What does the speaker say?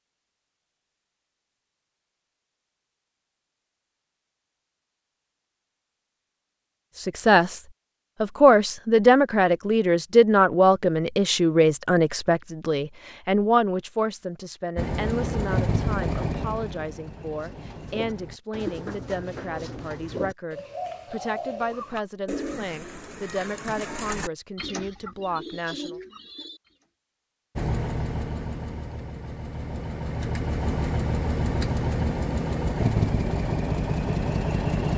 Success. Of course, the Democratic leaders did not welcome an issue raised unexpectedly, and one which forced them to spend an endless amount of time apologizing for and explaining the Democratic Party's record. Protected by the president's plank, the Democratic Congress continued to block national.